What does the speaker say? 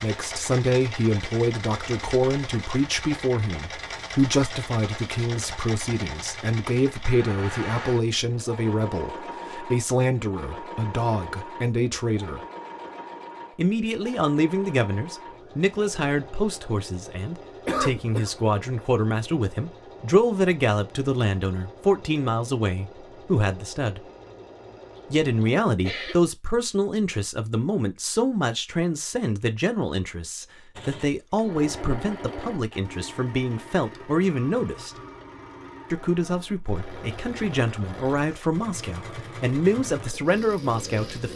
Next Sunday, he employed Dr. Corrin to preach before him, who justified the king's proceedings, and gave Pedo the appellations of a rebel, a slanderer, a dog, and a traitor. Immediately on leaving the governor's, Nicholas hired post horses and, taking his squadron quartermaster with him, drove at a gallop to the landowner 14 miles away, who had the stud. Yet in reality, those personal interests of the moment so much transcend the general interests that they always prevent the public interest from being felt or even noticed. After Kutuzov's report, a country gentleman arrived from Moscow, and news of the surrender of Moscow to the